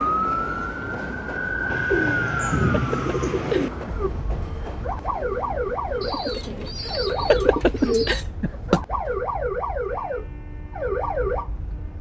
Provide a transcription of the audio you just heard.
(no speech)